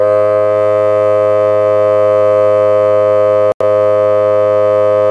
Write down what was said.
(no speech)